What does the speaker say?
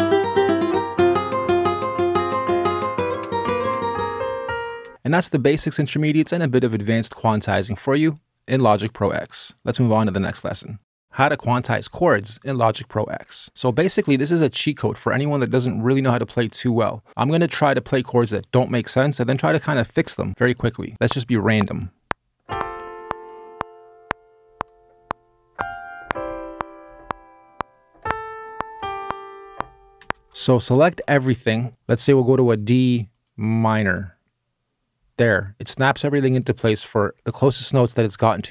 And that's the basics, intermediates, and a bit of advanced quantizing for you in Logic Pro X. Let's move on to the next lesson. How to quantize chords in Logic Pro X. So basically, this is a cheat code for anyone that doesn't really know how to play too well. I'm going to try to play chords that don't make sense and then try to kind of fix them very quickly. Let's just be random. So select everything. Let's say we'll go to a D minor. There, it snaps everything into place for the closest notes that it's gotten to.